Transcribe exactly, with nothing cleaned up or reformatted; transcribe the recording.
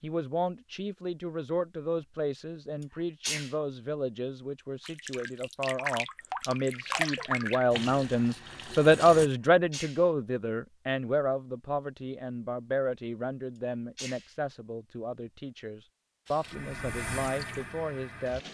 He was wont chiefly to resort to those places, and preach in those villages which were situated afar off, amid steep and wild mountains, so that others dreaded to go thither, and whereof the poverty and barbarity rendered them inaccessible to other teachers. The loftiness of his life before his death